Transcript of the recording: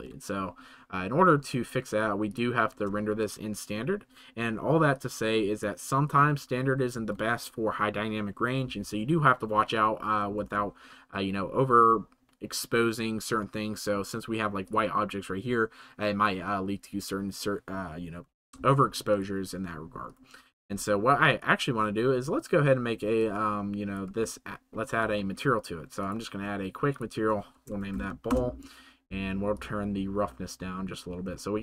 And so in order to fix that, we do have to render this in standard. And all that to say is that sometimes standard isn't the best for high dynamic range. And so you do have to watch out without, over exposing certain things. So since we have like white objects right here, it might lead to certain, overexposures in that regard. And so what I actually want to do is let's go ahead and make a, let's add a material to it. So I'm just going to add a quick material. We'll name that ball, and we'll turn the roughness down just a little bit. So we